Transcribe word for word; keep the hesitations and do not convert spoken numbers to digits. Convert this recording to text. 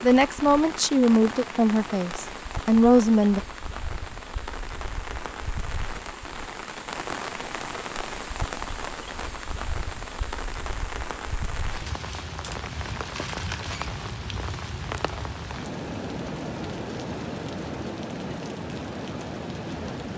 The next moment she removed it from her face, and Rosamond